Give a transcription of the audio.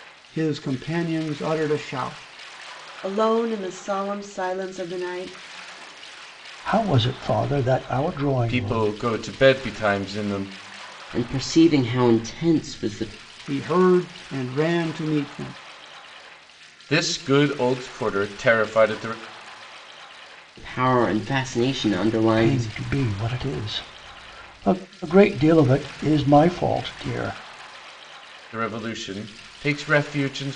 His companions uttered a shout. Alone in the solemn silence of the night. How was it, Father, that our drawing people go to bed betimes in them? And perceiving how intense was he heard and ran to meet them. This good old porter, terrified at the power and fascination underlying to be what it is. A great deal of it is my fault, dear. The revolution takes refuge in